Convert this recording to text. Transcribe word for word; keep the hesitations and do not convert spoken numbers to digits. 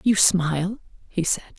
"You smile," he said.